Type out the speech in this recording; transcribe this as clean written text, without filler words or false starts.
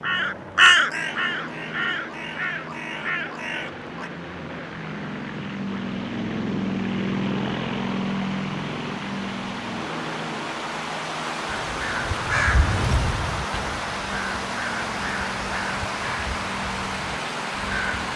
(no speech)